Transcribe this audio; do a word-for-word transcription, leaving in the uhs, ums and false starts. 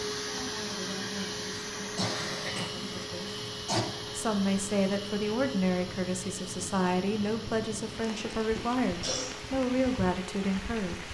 Some may say that for the ordinary courtesies of society, no pledges of friendship are required, no real gratitude incurred.